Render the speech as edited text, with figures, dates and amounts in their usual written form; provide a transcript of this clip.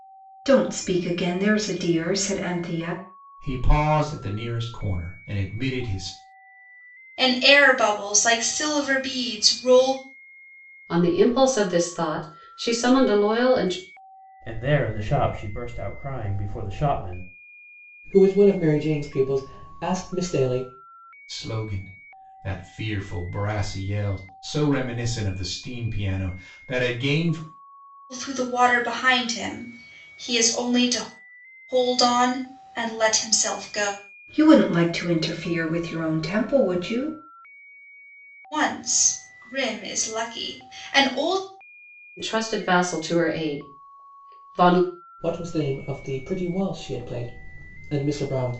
"Don't speak again, there's a dear," said Anthea. He paused at the nearest corner and admitted his... And air bubbles like silver beads rolled... On the impulse of this thought, she summoned a loyal and there in the shop she burst out crying before the shopman, who was one of Mary Jane's pupils, asked Miss Daly... Slogan, that fearful brassy yell, so reminiscent of the steam piano that had gained... through the water behind him. He has only to hold on and let himself go. You wouldn't like to interfere with your own temple, would you? Once, Grim is lucky. An old... trusted vassal to her aid. What was the name of the pretty waltz she had played? And Mr. Brown...